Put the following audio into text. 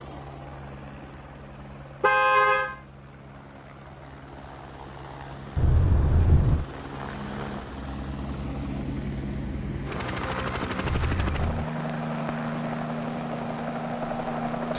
(no speech)